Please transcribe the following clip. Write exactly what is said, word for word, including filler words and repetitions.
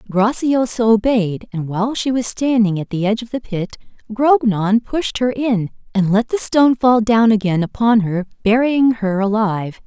Graciosa obeyed, and while she was standing at the edge of the pit, Grognon pushed her in and let the stone fall down again upon her, burying her alive.